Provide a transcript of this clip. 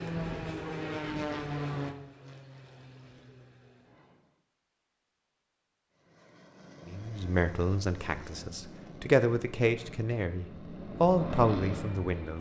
Myrtles and cactuses, together with a caged canary, all probably from the windows.